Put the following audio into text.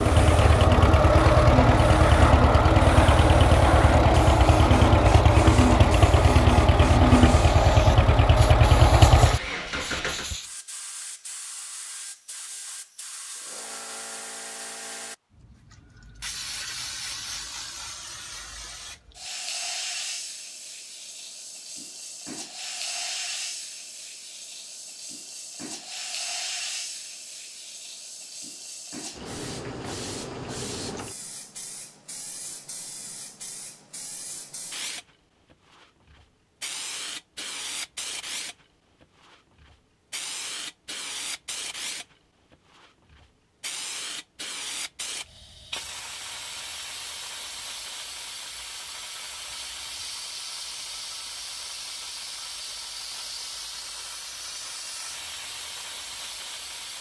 (no speech)